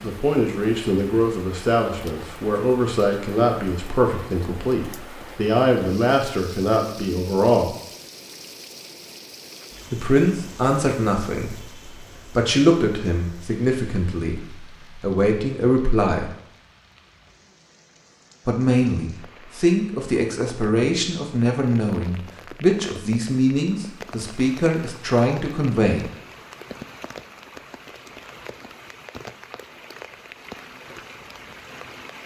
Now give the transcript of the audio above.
The point is reached in the growth of establishments where oversight cannot be as perfect and complete. The eye of the master cannot be over all. The prince answered nothing, but she looked at him significantly, awaiting a reply. But mainly, think of the exasperation of never knowing which of these meanings the speaker is trying to convey.